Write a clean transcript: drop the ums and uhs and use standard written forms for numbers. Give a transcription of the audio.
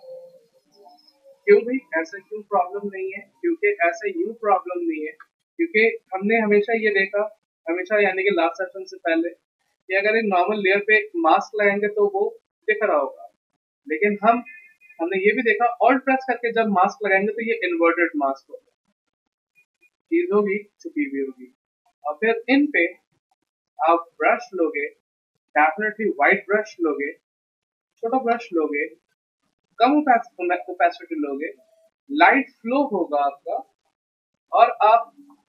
क्यों भी ऐसा क्यों प्रॉब्लम नहीं है? क्योंकि ऐसा यूं प्रॉब्लम नहीं है क्योंकि हमने हमेशा ये देखा, हमेशा यानी कि लास्ट सेशन से पहले, कि अगर एक नॉर्मल लेयर पे एक मास्क लगाएंगे तो वो दिख रहा होगा, लेकिन हमने ये भी देखा ऑल्ट प्रेस करके जब मास्क लगाएंगे तो ये इन्वर्टेड मास्क होगा, चीज होगी छुपी हुई होगी। और फिर इन पे आप ब्रश लोगे, डेफिनेटली व्हाइट ब्रश लोगे, छोटा ब्रश लोगे, कम ओपेसिटी लोगे, लाइट फ्लो होगा आपका, और आप